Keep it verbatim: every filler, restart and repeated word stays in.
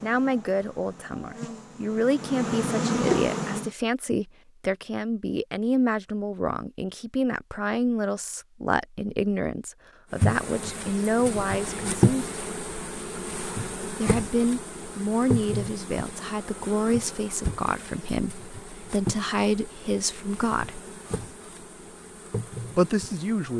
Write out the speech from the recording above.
Now my good old Tamar, you really can't be such an idiot as to fancy there can be any imaginable wrong in keeping that prying little slut in ignorance of that which in no wise concerns you. There had been more need of his veil to hide the glorious face of God from him than to hide his from God. But this is usually